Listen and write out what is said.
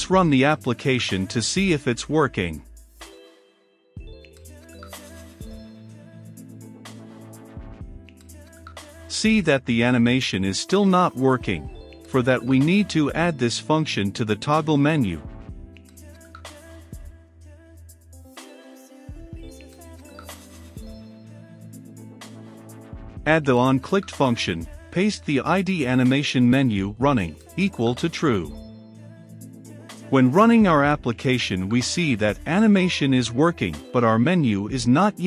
Let's run the application to see if it's working. See that the animation is still not working. For that we need to add this function to the toggle menu. Add the onClicked function, paste the ID animation menu running, equal to true. When running our application we see that animation is working but our menu is not yet